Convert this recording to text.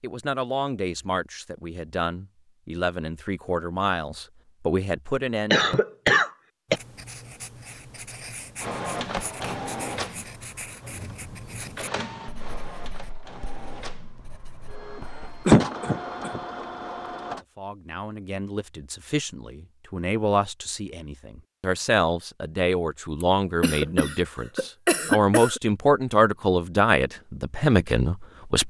It was not a long day's march that we had done, 11 3/4 miles, but we had put an end The fog now and again lifted sufficiently to enable us to see anything. Ourselves, a day or two longer made no difference. Our most important article of diet, the pemmican, was